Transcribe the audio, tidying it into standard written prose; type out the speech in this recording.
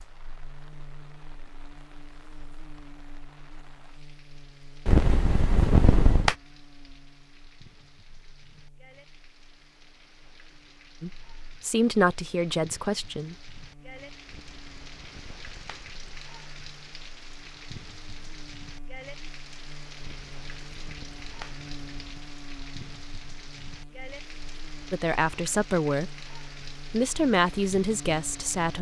Seemed not to hear Jed's question. With their after-supper work, Mr. Matthews and his guest sat